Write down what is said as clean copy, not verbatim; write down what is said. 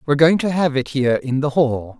We're going to have it here in the hall.